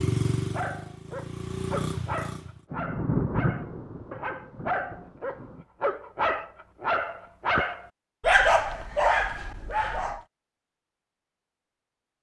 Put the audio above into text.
(no speech)